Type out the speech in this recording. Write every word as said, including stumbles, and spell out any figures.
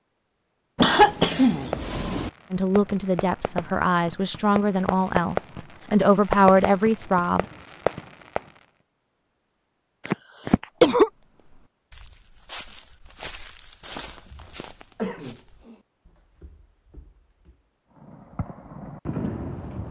and to look into the depths of her eyes was stronger than all else, and overpowered every throb.